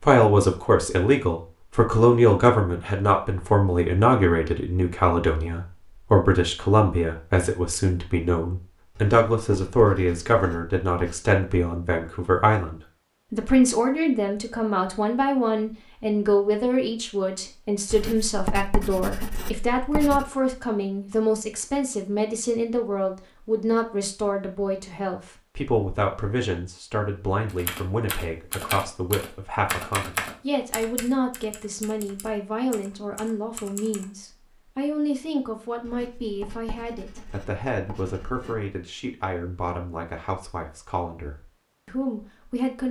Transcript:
File was of course illegal, for colonial government had not been formally inaugurated in New Caledonia, or British Columbia as it was soon to be known, and Douglas's authority as governor did not extend beyond Vancouver Island. The prince ordered them to come out one by one and go whither each would, and stood himself at the door. If that were not forthcoming, the most expensive medicine in the world would not restore the boy to health. People without provisions started blindly from Winnipeg across the width of half a continent. Yet I would not get this money by violent or unlawful means. I only think of what might be if I had it. At the head was a perforated sheet iron bottom like a housewife's colander, whom we had